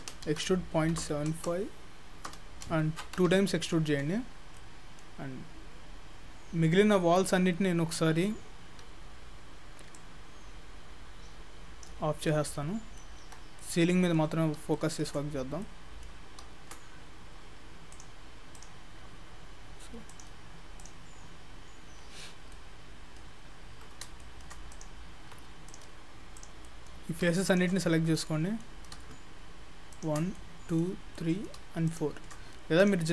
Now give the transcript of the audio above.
extrude 0.75 and 2 times extrude చేయండి. And మిగిలిన walls అన్నిటిని నేను ఒకసారి ఆఫ్ చేసేస్తాను. సీలింగ్ మీద మాత్రం ఫోకస్ చేసి వర్క్ చేద్దాం. ఈ ఫేసెస్ అన్నిటిని సెలెక్ట్ చేసుకోండి. 1 2 3 and 4 లేదా మీరు